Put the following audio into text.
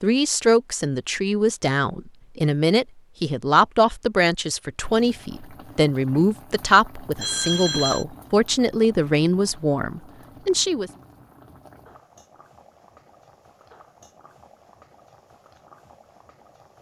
3 strokes and the tree was down. In a minute, he had lopped off the branches for 20 feet, then removed the top with a single blow. Fortunately, the rain was warm, and she was...